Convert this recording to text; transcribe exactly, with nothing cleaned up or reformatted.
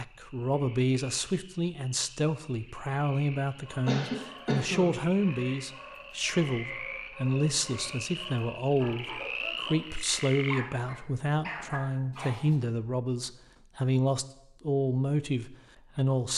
Robber bees are swiftly and stealthily prowling about the combs, and the short home bees, shrivelled and listless as if they were old, creep slowly about without trying to hinder the robbers, having lost all motive and all